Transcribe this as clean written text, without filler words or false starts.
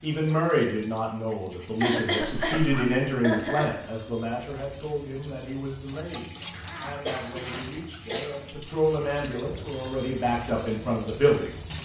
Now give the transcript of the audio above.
Even Murray did not know that the lizard had succeeded in entering the plant, as the latter had told him that he was delayed. And that when he reached there, a patrol and ambulance were already backed up in front of the building.